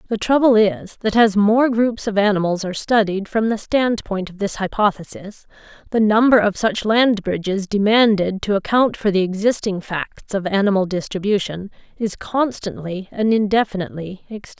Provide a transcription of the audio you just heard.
The trouble is that as more groups of animals are studied from the standpoint of this hypothesis, the number of such land bridges demanded to account for the existing facts of animal distribution is constantly and indefinitely extended.